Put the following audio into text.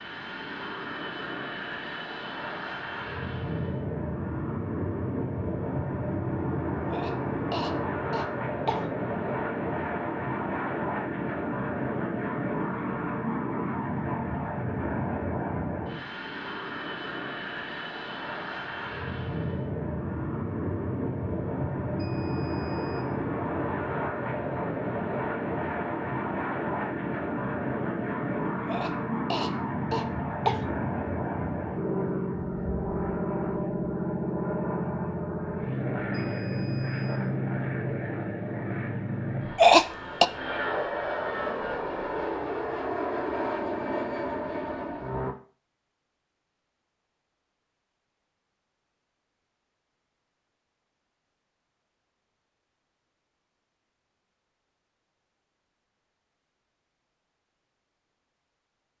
(no speech)